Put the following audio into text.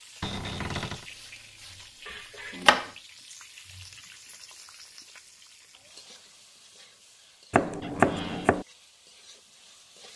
(no speech)